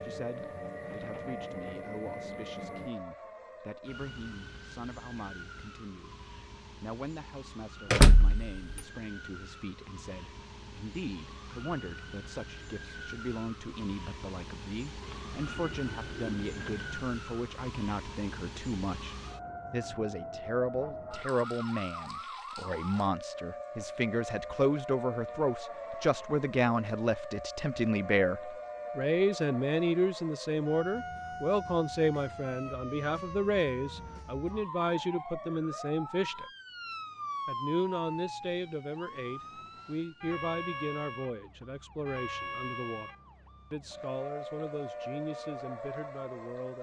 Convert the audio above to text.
She said, "It hath reached me, O auspicious king, that Ibrahim, son of Al-Mahdi, continued. Now when the housemaster heard my name, he sprang to his feet and said, Indeed, I wondered that such gifts should belong to any but the like of thee, and fortune hath done me a good turn for which I cannot thank her too much." This was a terrible, terrible man, or a monster. His fingers had closed over her throat, just where the gown had left it temptingly bare. Rays and man-eaters in the same order? Well, Conseil, my friend, on behalf of the Rays, I wouldn't advise you to put them in the same fish stick. At noon on this day of November 8, we hereby begin our voyage of exploration under the water. Scholars, one of those geniuses embittered by the world